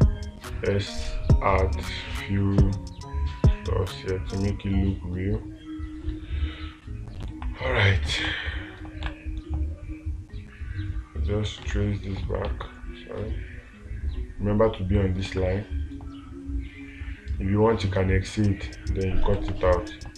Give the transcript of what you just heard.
Let's add few dots here to make it look real. All right, just trace this back. Sorry, remember to be on this line. If you want, you can exceed, then you cut it out.